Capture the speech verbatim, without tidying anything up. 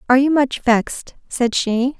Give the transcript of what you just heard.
"Are you much vexed?" said she.